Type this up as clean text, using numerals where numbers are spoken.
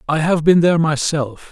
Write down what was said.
I have been there myself.